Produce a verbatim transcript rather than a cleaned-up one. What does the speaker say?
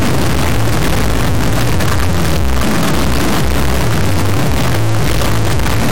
(no speech)